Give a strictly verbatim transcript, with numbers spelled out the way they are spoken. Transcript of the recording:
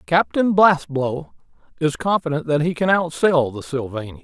Captain Blastblow is confident that he can outsell the Sylvania.